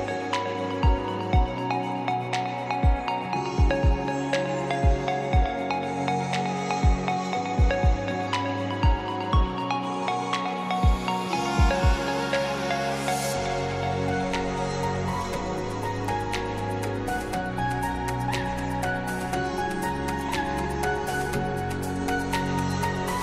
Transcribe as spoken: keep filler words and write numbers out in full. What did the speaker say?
(no speech)